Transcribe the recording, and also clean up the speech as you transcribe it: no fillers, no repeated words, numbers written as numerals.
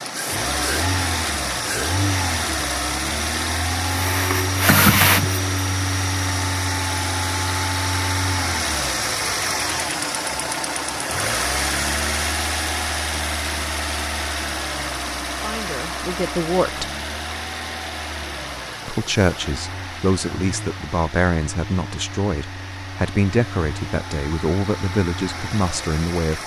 Will get the wart. All churches, those at least that the barbarians had not destroyed, had been decorated that day with all that the villagers could muster in the way of